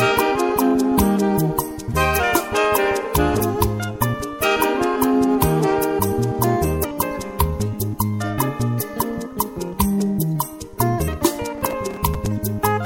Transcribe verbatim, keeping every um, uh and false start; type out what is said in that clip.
(no speech)